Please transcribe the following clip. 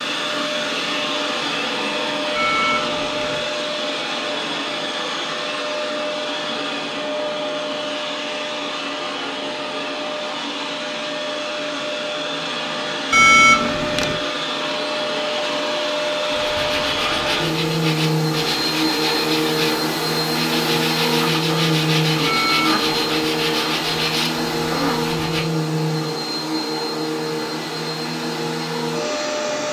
(no speech)